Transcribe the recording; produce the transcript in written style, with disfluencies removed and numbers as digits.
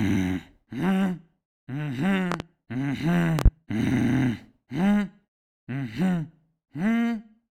(no speech)